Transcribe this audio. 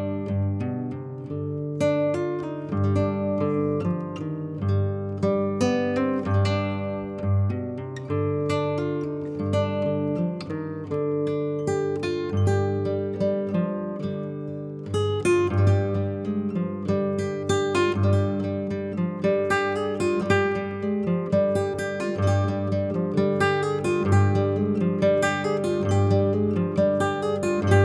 (no speech)